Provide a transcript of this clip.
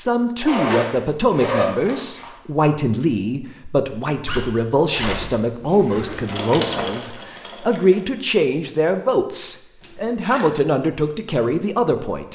Some 2 of the Potomac members, White and Lee, but White with a revulsion of stomach almost convulsive, agreed to change their votes, and Hamilton undertook to carry the other point.